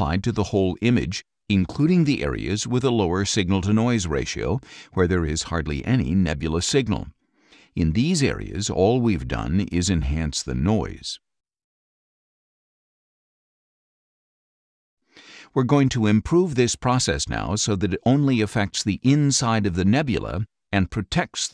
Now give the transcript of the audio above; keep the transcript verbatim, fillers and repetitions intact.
applied to the whole image, including the areas with a lower signal-to-noise ratio, where there is hardly any nebulous signal. In these areas, all we've done is enhance the noise. We're going to improve this process now so that it only affects the inside of the nebula and protects